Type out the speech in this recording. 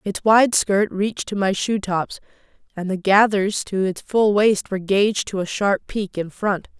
Its wide skirt reached to my shoe tops, and the gathers to its full waist were gauged to a sharp peak in front.